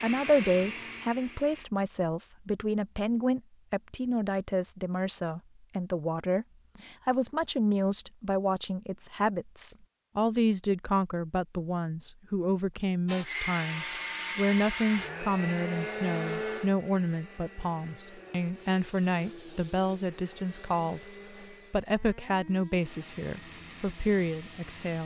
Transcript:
Another day, having placed myself between a penguin Aptenodytes demersa and the water, I was much amused by watching its habits. All these did conquer but the ones, who overcame most times, wear nothing commoner than snow, no ornament but palms. And for night the bells at distance called, but epoch had no basis here, for period exhaled.